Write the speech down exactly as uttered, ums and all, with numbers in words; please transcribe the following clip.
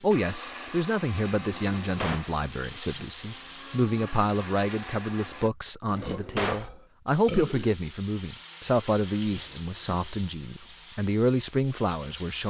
Oh yes, there's nothing here but this young gentleman's library, said Lucy, moving a pile of ragged, coverless books onto the table. I hope you'll forgive me for moving south out of the east and was soft and genial, and the early spring flowers were showing